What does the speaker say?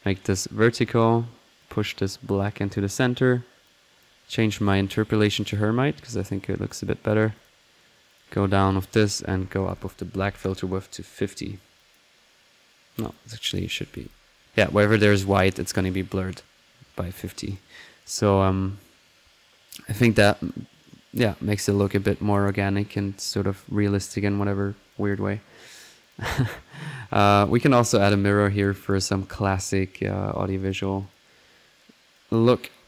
make this vertical, push this black into the center, change my interpolation to Hermite because I think it looks a bit better. Go down with this and go up with the black filter width to 50. No, actually it should be. Yeah, wherever there's white, it's going to be blurred by 50. So I think that, yeah, makes it look a bit more organic and sort of realistic in whatever weird way. We can also add a mirror here for some classic audiovisual look.